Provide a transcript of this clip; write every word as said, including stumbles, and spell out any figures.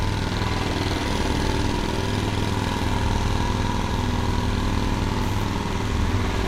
(no speech)